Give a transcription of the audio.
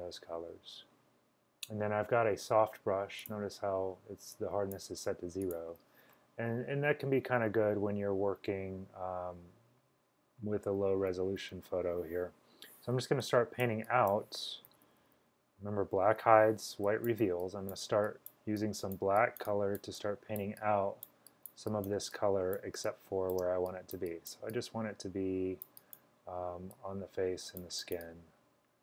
those colors. And then I've got a soft brush. Notice how the hardness is set to 0. And that can be kind of good when you're working with a low resolution photo here. So I'm just going to start painting out. Remember, black hides, white reveals. I'm going to start using some black color to start painting out some of this color except for where I want it to be. So I just want it to be on the face and the skin.